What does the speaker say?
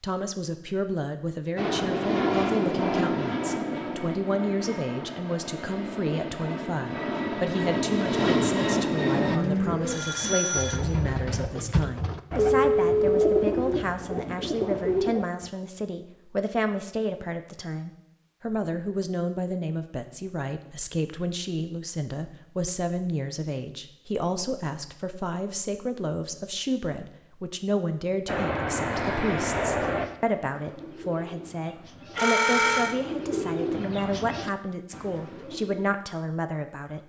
Thomas was of pure blood, with a very cheerful, healthy-looking countenance, 21 years of age, and was to come free at 25, but he had too much good sense to rely upon the promises of slaveholders in matters of this kind. Beside that, there was the big old house on the Ashley River, 10 miles from the city, where the family stayed a part of the time. Her mother, who was known by the name of Betsy Wright, escaped when she, Lucinda, was 7 years of age. He also asked for 5 sacred loaves of shewbread, which no one dared to eat except the priests. Read about it, Flora had said, and that though Sylvia had decided that no matter what happened at school, she would not tell her mother about it.